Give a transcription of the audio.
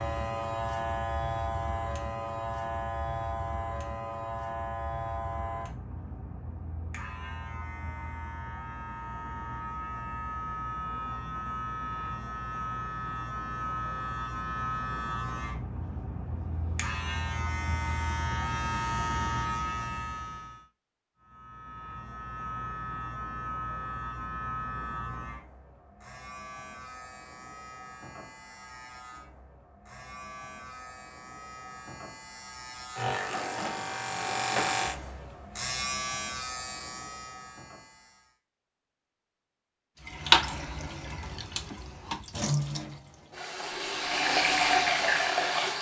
(no speech)